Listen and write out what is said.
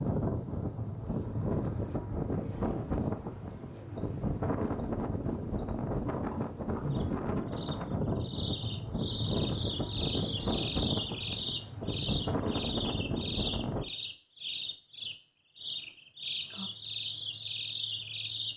(no speech)